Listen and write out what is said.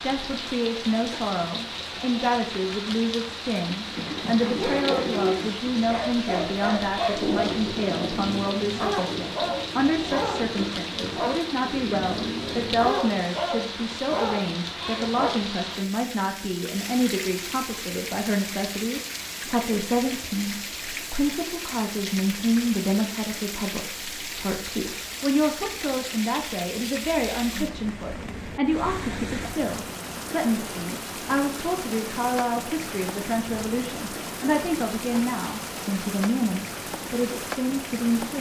Death would create no sorrow, ingratitude would lose its sting, and the betrayal of love would do no injury beyond that which it might entail upon worldly sufficiency. Under such circumstances, would it not be well that Belle's marriage should be so arranged that the lodging question might not be in any degree complicated by her necessities? Chapter 17. Principal Causes Maintaining the Democratic Republic, Part 2. When your foot goes from that way, it is a very unchristian foot, and you ought to keep it still. Sentencing. I was told to read Carlyle's History of the French Revolution, and I think I'll begin now. Into the moment, but it's sin sitting still.